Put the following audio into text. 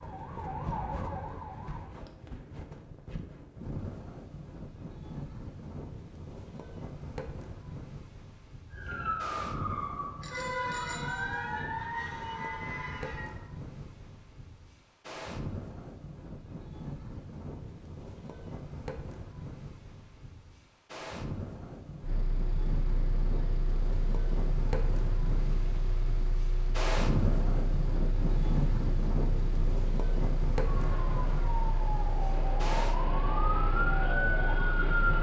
(no speech)